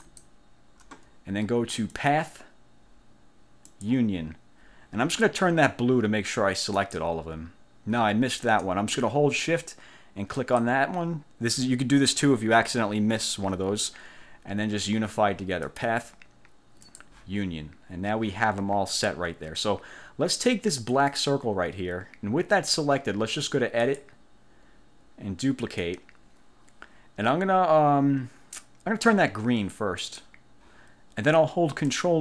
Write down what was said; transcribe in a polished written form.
and then go to Path, Union. And I'm just going to turn that blue to make sure I selected all of them. No, I missed that one. I'm just going to hold Shift and click on that one. You could do this too if you accidentally miss one of those. And then just unify together. Path, Union. And now we have them all set right there. So let's take this black circle right here. And with that selected, let's just go to Edit and Duplicate. And I'm gonna turn that green first. And then I'll hold Control